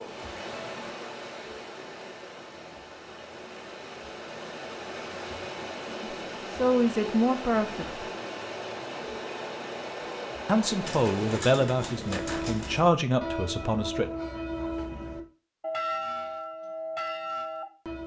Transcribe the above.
So is it more perfect? A handsome foal with a bell about his neck came charging up to us upon a strip.